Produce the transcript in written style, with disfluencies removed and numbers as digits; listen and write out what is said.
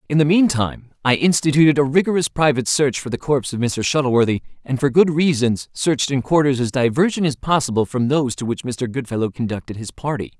In the meantime, I instituted a rigorous private search for the corpse of Mr. Shuttleworthy, and for good reasons searched in quarters as divergent as possible from those to which Mr. Goodfellow conducted his party.